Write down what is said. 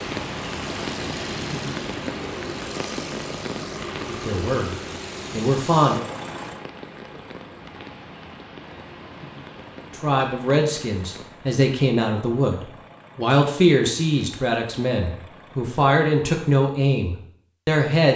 They were. They were fun. Tribe of redskins as they came out of the wood. Wild fear seized Brad dock's men, who fired and took no aim. Their heads